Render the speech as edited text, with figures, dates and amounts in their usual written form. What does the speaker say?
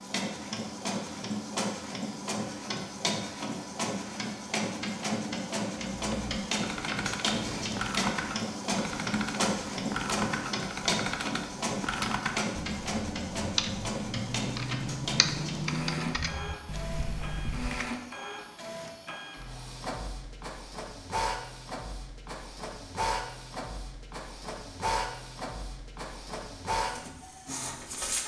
(no speech)